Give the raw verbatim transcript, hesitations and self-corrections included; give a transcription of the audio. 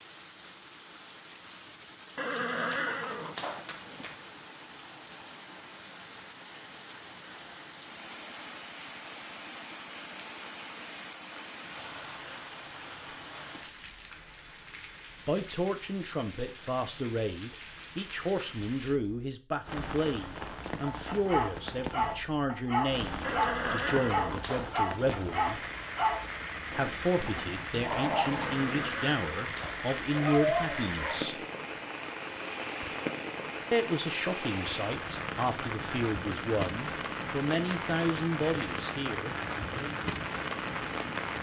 By torch and trumpet fast arrayed, each horseman drew his battle blade, and furious every charger named to join the dreadful revelry, have forfeited their ancient English dower of inward happiness. It was a shocking sight after the field was won, for many thousand bodies here